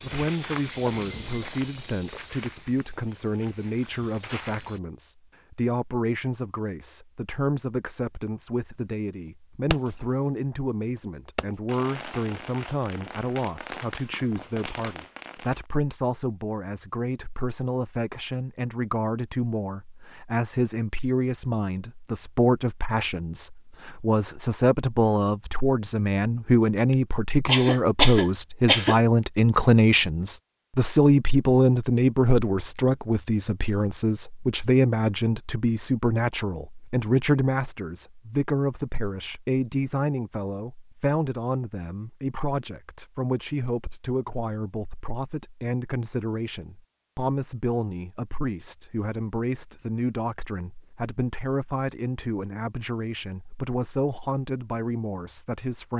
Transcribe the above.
But when the Reformers proceeded thence to dispute concerning the nature of the sacraments, the operations of grace, the terms of acceptance with the Deity, men were thrown into amazement, and were, during some time, at a loss how to choose their party. That prince also bore as great personal affection and regard to more, as his imperious mind, the sport of passions, was susceptible of towards a man who in any particular opposed his violent inclinations. The silly people in the neighborhood were struck with these appearances, which they imagined to be supernatural, and Richard Masters, vicar of the parish, a designing fellow, founded on them a project from which he hoped to acquire both profit and consideration. Thomas Bilney, a priest who had embraced the new doctrine, had been terrified into an abjuration, but was so haunted by remorse that his friends